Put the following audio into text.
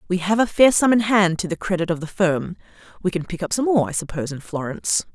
We have a fair sum in hand to the credit of the firm. We can pick up some more, I suppose, in Florence.